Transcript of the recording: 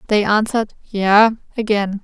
They answered, "Yeah, again."